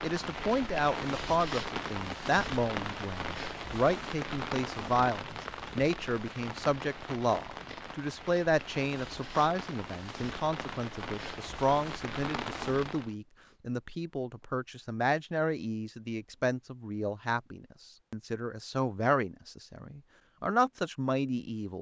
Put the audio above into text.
It is to point out in the progress of things that moment when, right taking place of violence, nature became subject to law, to display that chain of surprising events in consequence of which the strong submitted to serve the weak and the people to purchase imaginary ease at the expense of real happiness. Consider as so very necessary are not such mighty evils